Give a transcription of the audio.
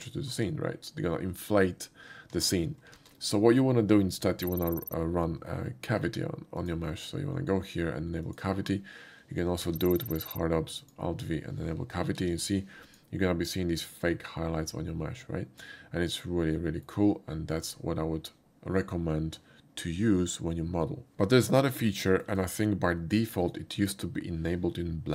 the scene, right? So they're gonna inflate the scene. So what you want to do instead, you want to run a cavity on your mesh. So you want to go here and enable cavity. You can also do it with hardOps, Alt-V, and enable cavity. You see, you're going to be seeing these fake highlights on your mesh, right? And it's really, really cool. And that's what I would recommend to use when you model. But there's another feature, and I think by default, it used to be enabled in Blender.